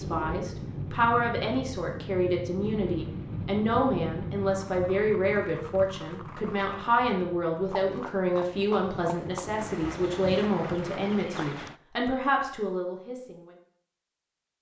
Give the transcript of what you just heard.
despised, power of any sort carried its immunity, and no man, unless by very rare good fortune, could mount high in the world without incurring a few unpleasant necessities which laid him open to enmity, and perhaps to a little hissing when